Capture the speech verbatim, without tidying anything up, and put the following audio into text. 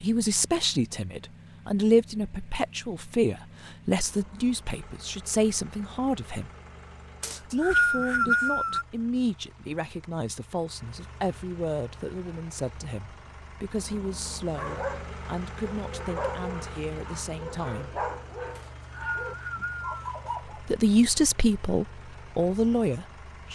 He was especially timid and lived in a perpetual fear lest the newspapers should say something hard of him. Lord Fawn did not immediately recognise the falseness of every word that the woman said to him, because he was slow and could not think and hear at the same time. That the Eustace people, or the lawyer,